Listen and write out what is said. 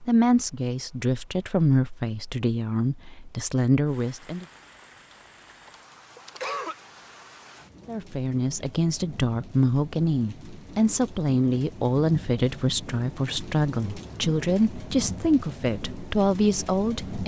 The man's gaze drifted from her face to the arm, the slender wrist, and their fairness against the dark mahogany. And so plainly all unfitted for strife or struggle. Children, just think of it! 12 years old,